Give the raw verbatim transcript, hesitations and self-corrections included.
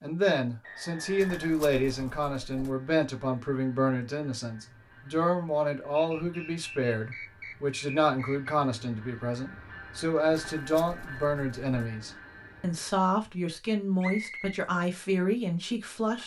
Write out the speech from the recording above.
And then, since he and the two ladies and Coniston were bent upon proving Bernard's innocence, Durham wanted all who could be spared, which did not include Coniston, to be present, so as to daunt Bernard's enemies. And soft, your skin moist, but your eye fiery and cheek flushed